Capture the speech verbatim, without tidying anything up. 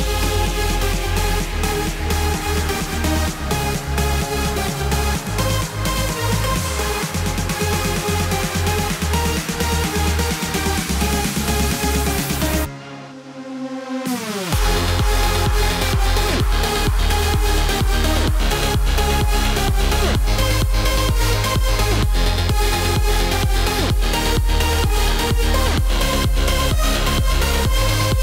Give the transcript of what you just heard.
(no speech)